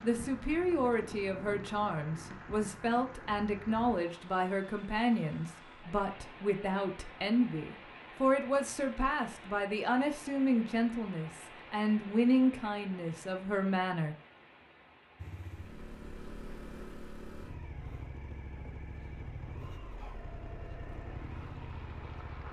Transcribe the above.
The superiority of her charms was felt and acknowledged by her companions, but without envy, for it was surpassed by the unassuming gentleness and winning kindness of her manner.